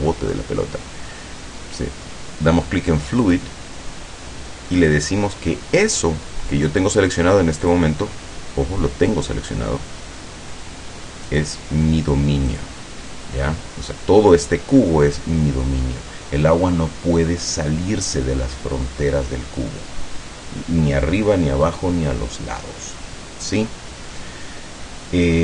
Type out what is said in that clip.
bote de la pelota. ¿Sí? Damos clic en Fluid y le decimos que eso que yo tengo seleccionado en este momento, ojo, lo tengo seleccionado, es mi dominio, ¿ya? O sea, todo este cubo es mi dominio. El agua no puede salirse de las fronteras del cubo, ni arriba, ni abajo, ni a los lados, ¿sí?